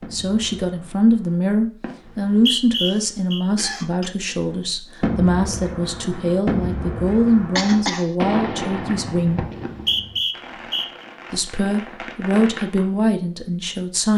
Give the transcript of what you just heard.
So she got in front of the mirror and loosened hers in a mask about her shoulders, the mask that was to hail like the golden bronze of a wild turkey's wing. The spur, the road had been widened and showed signs